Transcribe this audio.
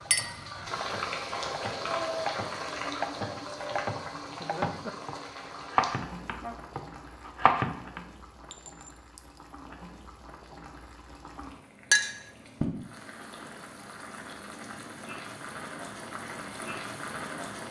(no speech)